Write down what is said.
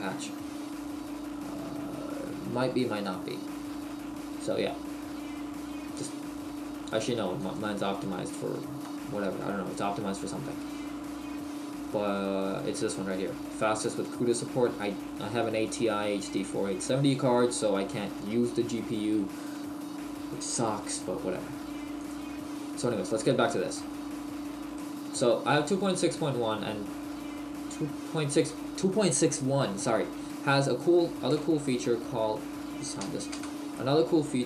hatch. Might be, might not be. So yeah, just actually no, mine's optimized for whatever. I don't know. It's optimized for something. But it's this one right here. Fastest with CUDA support. I have an ATI HD 4870 card, so I can't use the GPU, which sucks, but whatever. So anyways, let's get back to this. So I have 2.6.1 and 2.61, sorry, has a other cool feature called, another cool feature